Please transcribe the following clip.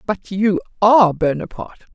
But you are Bonaparte.